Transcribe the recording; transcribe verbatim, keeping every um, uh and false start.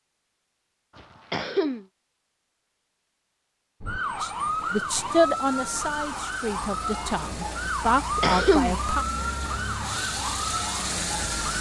which stood on a side street of the town, backed up by a